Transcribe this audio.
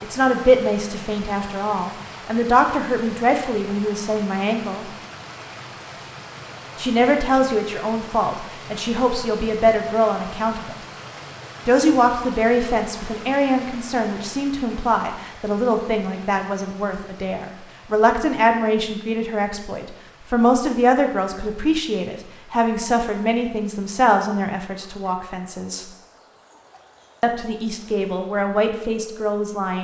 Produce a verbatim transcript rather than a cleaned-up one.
It's not a bit nice to faint after all, and the doctor hurt me dreadfully when he was setting my ankle. She never tells you it's your own fault, and she hopes you'll be a better girl on account of it." Josie walked the Barry fence with an airy unconcern which seemed to imply that a little thing like that wasn't worth a dare. Reluctant admiration greeted her exploit, for most of the other girls could appreciate it, having suffered many things themselves in their efforts to walk fences. Up to the east gable, where a white-faced girl was lying,